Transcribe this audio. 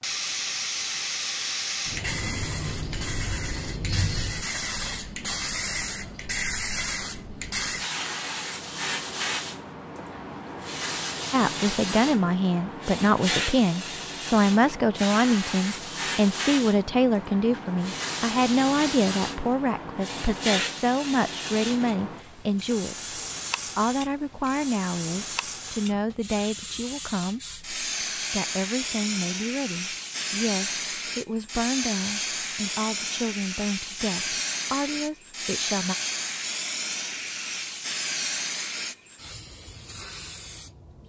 Out with a gun in my hand, but not with a pen, so I must go to Lymington and see what a tailor can do for me. I had no idea that poor Ratcliffe possessed so much ready money and jewels. All that I require now is to know the day that you will come, that everything may be ready. Yes, it was burned down, and all the children burned to death. Artemis, it shall not.